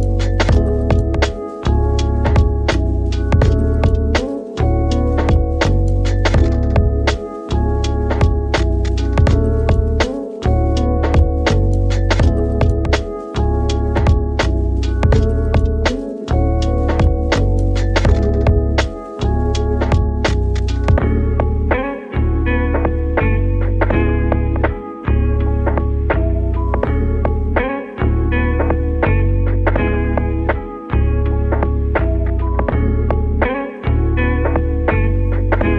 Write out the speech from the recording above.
(no speech)